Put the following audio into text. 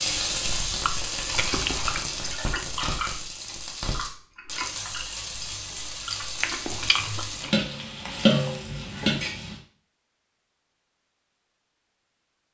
(no speech)